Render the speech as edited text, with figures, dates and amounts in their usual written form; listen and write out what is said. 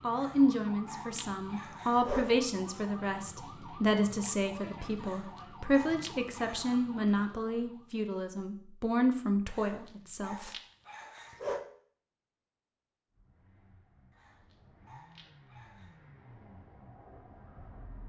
All enjoyments for some, all privations for the rest, that is to say for the people. Privilege, exception, monopoly, feudalism, born from toil itself.